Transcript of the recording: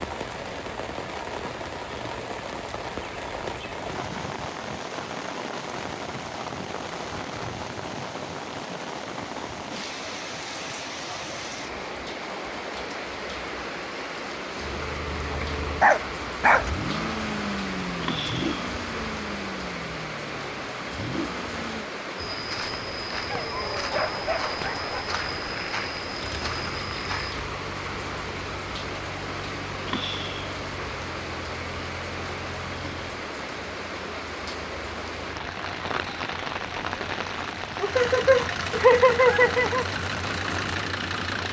(no speech)